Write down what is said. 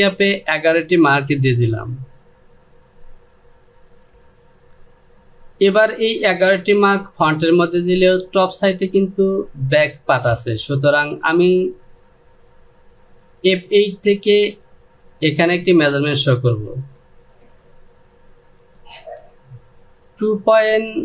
पे 11টি মার্ক দিয়ে দিলাম। এবার এই 11টি মার্ক ফন্টের মধ্যে দিলেও টপ সাইডে কিন্তু ব্যাক পার্ট আছে, সুতরাং আমি F8 থেকে এখানে একটি মেজারমেন্ট শো করব। 2.